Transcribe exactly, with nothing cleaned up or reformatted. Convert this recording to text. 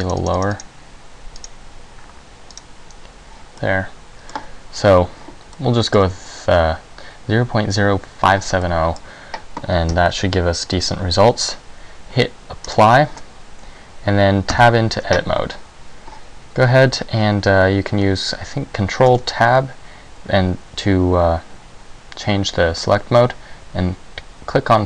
A little lower. There. So we'll just go with uh, zero point zero five seven zero, and that should give us decent results. Hit apply, and then tab into edit mode. Go ahead and uh, you can use, I think, Control Tab and to uh, change the select mode, and click on